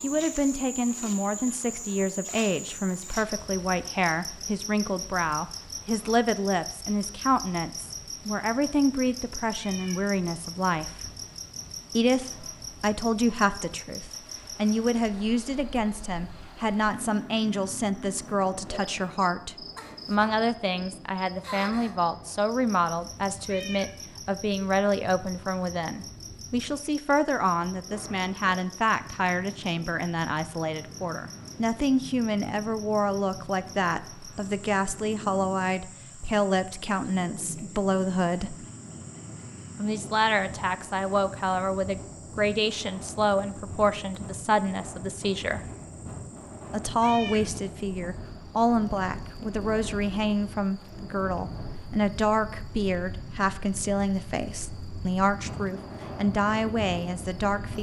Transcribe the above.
He would have been taken for more than 60 years of age from his perfectly white hair, his wrinkled brow, his livid lips, and his countenance, where everything breathed depression and weariness of life. Edith, I told you half the truth, and you would have used it against him had not some angel sent this girl to touch your heart. Among other things, I had the family vault so remodeled as to admit of being readily opened from within. We shall see further on that this man had in fact hired a chamber in that isolated quarter. Nothing human ever wore a look like that of the ghastly, hollow-eyed, pale-lipped countenance below the hood. From these latter attacks I awoke, however, with a gradation slow in proportion to the suddenness of the seizure. A tall, wasted figure, all in black, with a rosary hanging from the girdle, and a dark beard half concealing the face, and the arched roof, and die away as the dark